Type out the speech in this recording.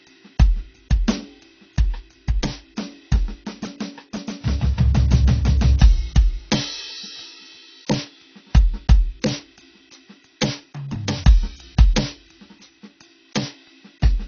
(no speech)